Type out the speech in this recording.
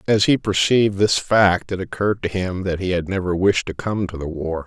As he perceived this fact, it occurred to him that he had never wished to come to the war.